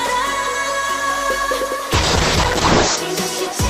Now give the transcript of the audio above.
(no speech)